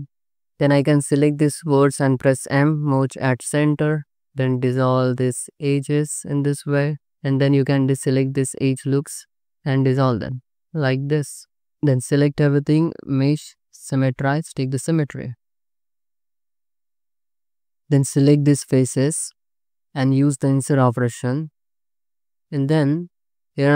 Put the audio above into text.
Then I can select these words and press M, merge at center, then dissolve these edges in this way, and then you can deselect this edge looks and dissolve them like this. Then select everything, mesh, symmetrize, take the symmetry. Then select these faces and use the insert operation, and then